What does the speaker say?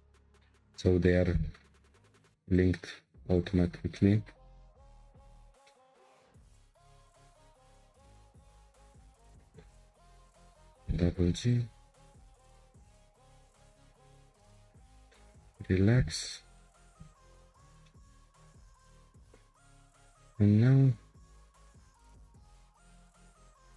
so they are linked automatically. Double G, relax, and now